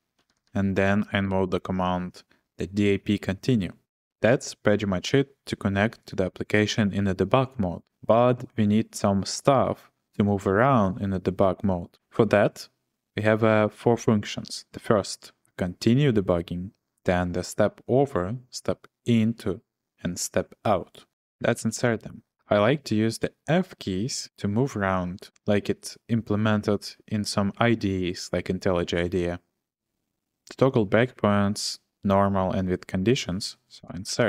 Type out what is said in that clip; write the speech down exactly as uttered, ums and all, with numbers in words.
and then I invoke the command .dap continue. That's pretty much it to connect to the application in a debug mode, but we need some stuff to move around in a debug mode. For that, we have uh, four functions. The first, continue debugging, then the step over, step into, and step out. Let's insert them. I like to use the F keys to move around like it's implemented in some I D Es like IntelliJ IDEA. To toggle breakpoints, normal and with conditions, so insert